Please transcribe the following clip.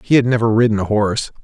He had never ridden a horse.